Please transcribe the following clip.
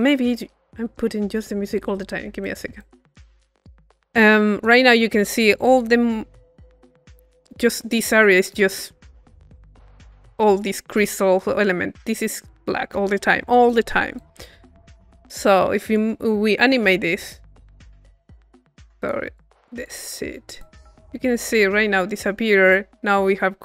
Maybe I'm putting just the music all the time. Give me a second. Right now you can see all them. Just this area is just all this crystal element. This is black all the time, all the time. So if we animate this, sorry, that's it. You can see right now disappear. Now we have